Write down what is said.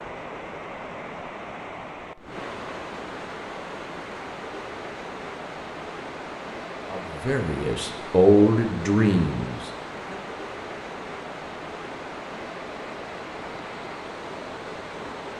Of various old dreams.